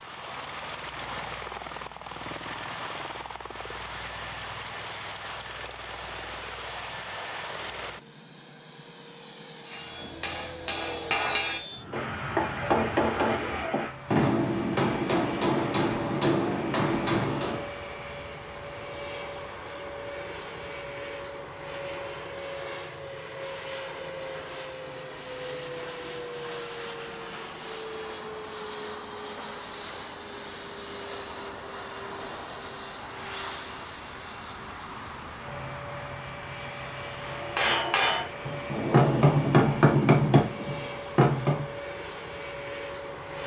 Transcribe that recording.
(no speech)